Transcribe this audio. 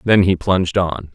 Then he plunged on.